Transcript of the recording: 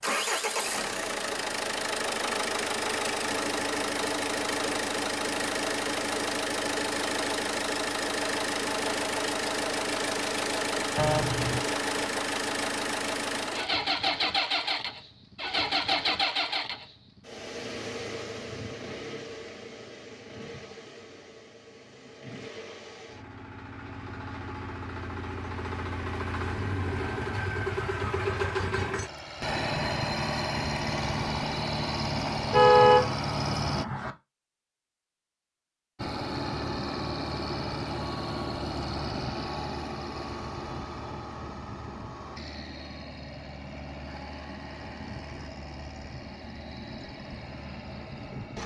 (no speech)